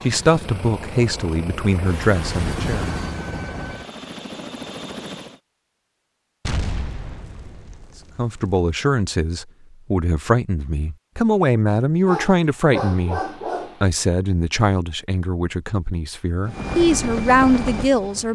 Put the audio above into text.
She stuffed a book hastily between her dress and the chair. Comfortable assurances would have frightened me. "Come away, madam, you are trying to frighten me," I said in the childish anger which accompanies fear. "Tease her round the gills or